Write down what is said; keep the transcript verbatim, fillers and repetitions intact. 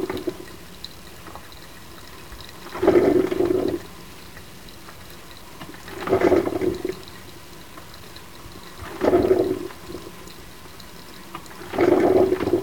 (no speech)